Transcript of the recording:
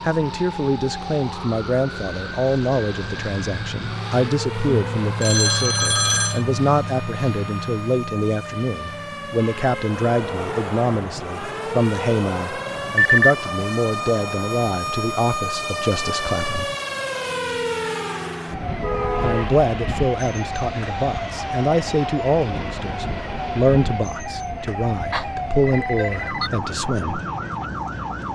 Having tearfully disclaimed to my grandfather all knowledge of the transaction, I disappeared from the family circle, and was not apprehended until late in the afternoon, when the captain dragged me ignominiously from the haymow and conducted me more dead than alive to the office of Justice Clapham. I am glad that Phil Adams taught me to box, and I say to all youngsters, learn to box, to ride, to pull an oar, and to swim.